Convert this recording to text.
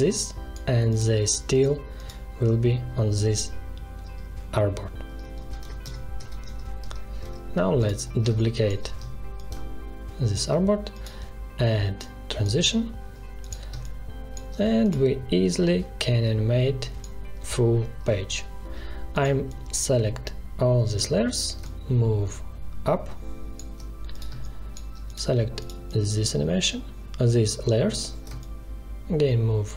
this, and the steel will be on this artboard. Now let's duplicate this artboard, add transition, and we easily can animate full page. I'm select all these layers, move up, select this animation, these layers, again move